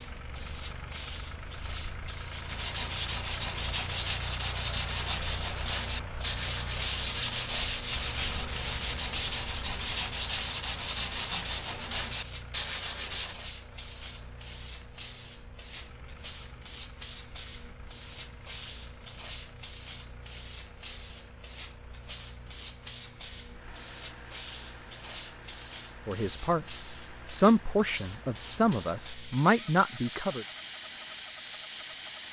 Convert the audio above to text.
For his part, some portion of some of us might not be covered.